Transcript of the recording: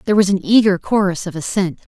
There was an eager chorus of assent.